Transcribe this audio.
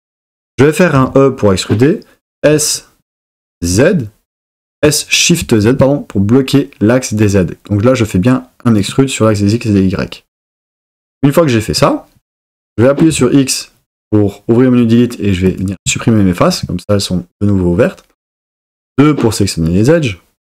Je vais faire un E pour extruder, S, Z, S Shift Z, pardon, pour bloquer l'axe des Z. Donc là, je fais bien un extrude sur l'axe des X et des Y. Une fois que j'ai fait ça, je vais appuyer sur X pour ouvrir le menu Delete et je vais venir supprimer mes faces, comme ça elles sont de nouveau ouvertes. 2 pour sélectionner les edges,